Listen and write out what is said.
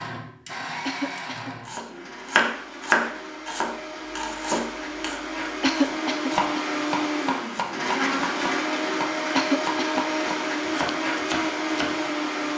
(no speech)